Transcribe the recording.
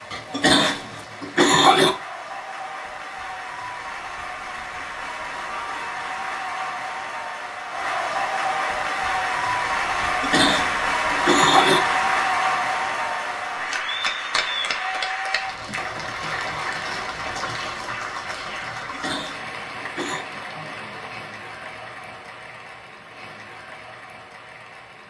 (no speech)